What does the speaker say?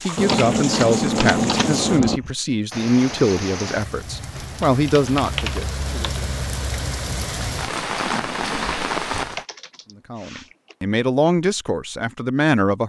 He gives up and sells his patents as soon as he perceives the inutility of his efforts, while he does not forget in the colony. He made a long discourse after the manner of a